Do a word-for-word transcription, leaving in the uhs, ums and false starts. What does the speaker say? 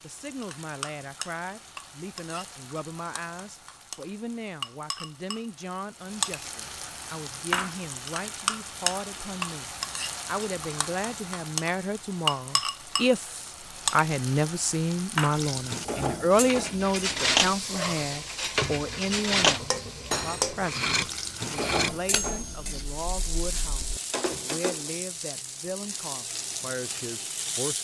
"The signal's my lad," I cried, leaping up and rubbing my eyes, for even now, while condemning John unjustly, I was giving him right to be hard upon me. I would have been glad to have married her tomorrow if I had never seen my Lorna, and the earliest notice the council had, or anyone else, of our presence was the blazing of the log wood house where lived that villain Carver. Fire's his horse